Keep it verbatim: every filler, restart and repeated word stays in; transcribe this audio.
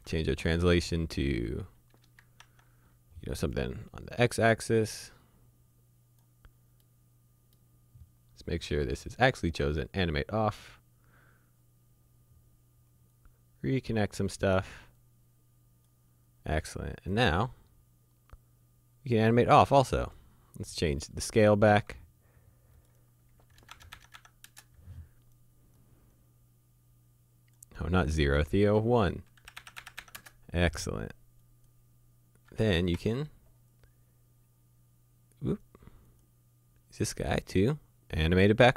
change the translation to, you know, something on the x-axis. Let's make sure this is actually chosen. Animate off. Reconnect some stuff. Excellent. And now you can animate off also. Let's change the scale back. Oh, not zero, Theo, one. Excellent. Then you can whoop, use this guy to animate it back